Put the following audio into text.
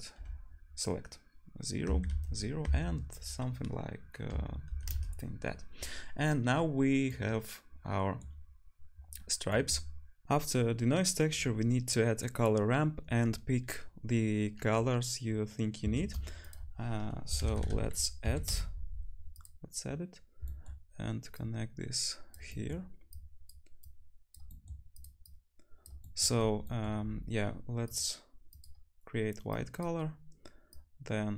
select 0, 0, and something like I think that. And now we have our stripes. After the noise texture, we need to add a color ramp and pick the colors you think you need. So let's add it and connect this here. So yeah, let's create white color, then